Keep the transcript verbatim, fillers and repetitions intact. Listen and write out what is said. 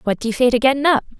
What do you say to getting up?